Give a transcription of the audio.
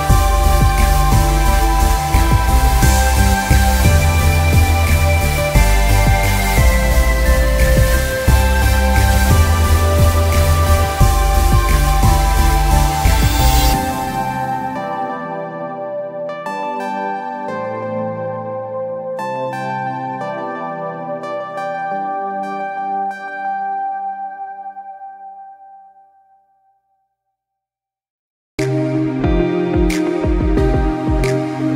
(no speech)